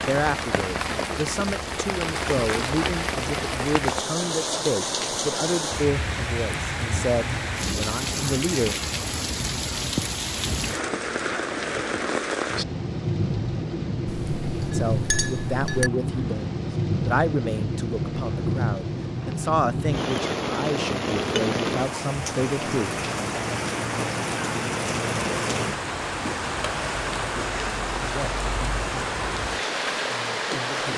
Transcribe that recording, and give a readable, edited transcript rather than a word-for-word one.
Thereafterwards, the summit to and fro, moving as if it were the tongue that spoke, it uttered forth a voice, and said, "When I am the leader, with that wherewith he burns, but I remained to look upon the crowd, and saw a thing which I should be afraid without some further proof.